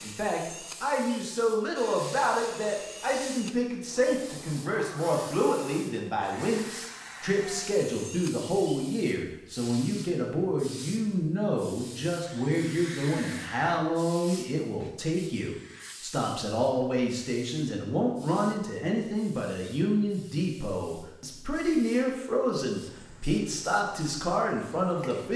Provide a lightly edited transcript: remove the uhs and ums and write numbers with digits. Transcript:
In fact, I knew so little about it that I didn't think it safe to converse more fluently than by winks. Trips scheduled through the whole year, so when you get aboard, you know just where you're going and how long it will take you. Stops at all way stations and won't run into anything but a Union Depot. It's pretty near frozen. Pete stopped his car in front of the